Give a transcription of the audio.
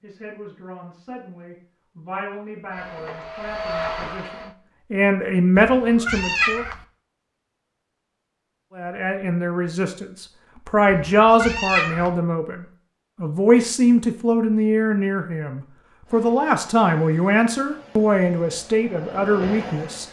His head was drawn suddenly, violently backward, and clamped in that position. And a metal instrument forced in their resistance, pried jaws apart and held them open. A voice seemed to float in the air near him. "For the last time, will you answer?" Away into a state of utter weakness.